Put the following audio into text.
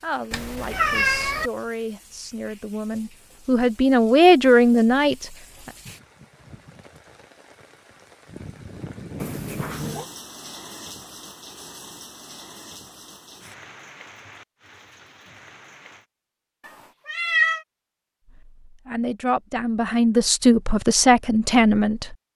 "A likely story," sneered the woman, who had been away during the night. And they dropped down behind the stoop of the second tenement.